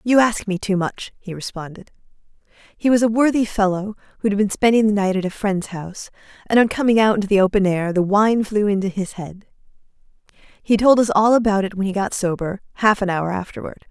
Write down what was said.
"You ask me too much," he responded. He was a worthy fellow who'd been spending the night at a friend's house, and on coming out into the open air, the wine flew into his head. He told us all about it when he got sober, half an hour afterward.